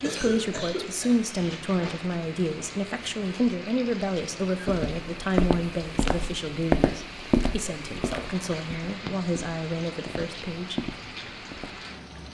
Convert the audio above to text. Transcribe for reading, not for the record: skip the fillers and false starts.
These police reports would soon stem the torrent of my ideas and effectually hinder any rebellious overflowing of the time-worn banks of official duties, he said to himself consolingly, while his eye ran over the first page.